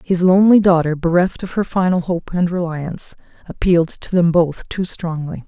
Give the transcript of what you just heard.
His lonely daughter, bereft of her final hope and reliance, appealed to them both too strongly.